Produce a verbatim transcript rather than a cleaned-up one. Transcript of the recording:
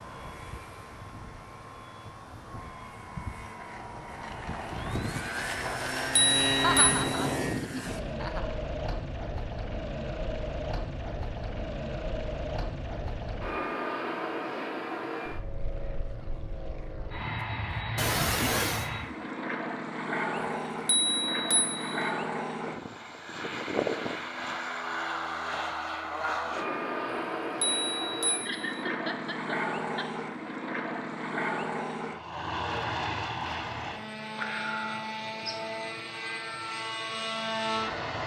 (no speech)